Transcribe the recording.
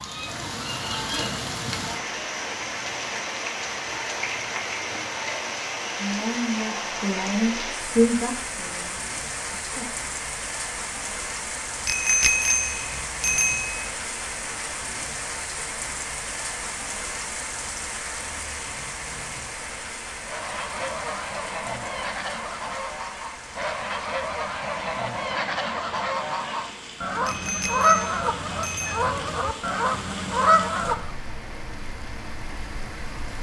kleine Silber.